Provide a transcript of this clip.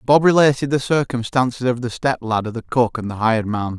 Bob related the circumstances of the stepladder, the cook and the hired man.